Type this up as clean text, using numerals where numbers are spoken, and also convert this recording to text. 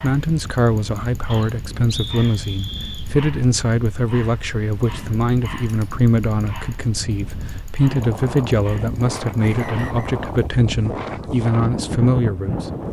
Manton's car was a high-powered, expensive limousine, fitted inside with every luxury of which the mind of even a prima donna could conceive, painted a vivid yellow that must have made it an object of attention even on its familiar routes.